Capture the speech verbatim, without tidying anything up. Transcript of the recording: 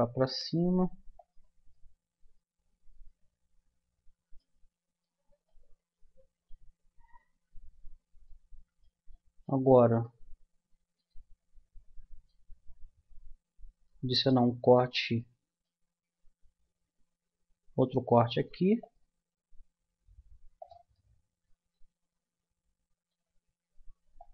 Lá pra cima. Agora, adicionar um corte, outro corte aqui.